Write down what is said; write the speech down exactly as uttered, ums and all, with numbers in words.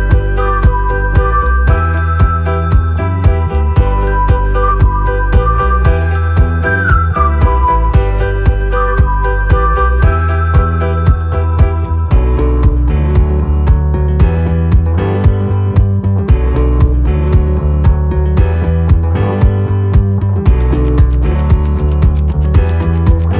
(no speech)